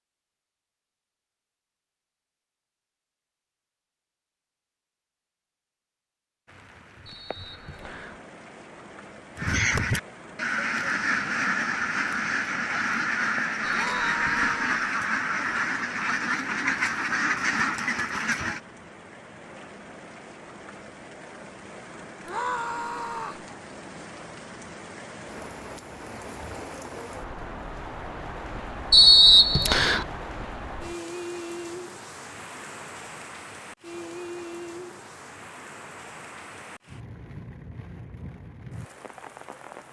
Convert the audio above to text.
(no speech)